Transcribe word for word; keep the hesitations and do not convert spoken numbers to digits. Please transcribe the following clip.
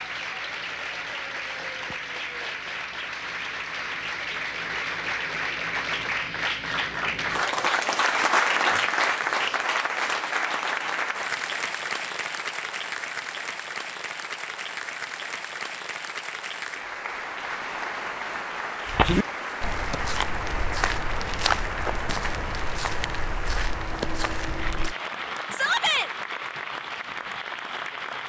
Stop it!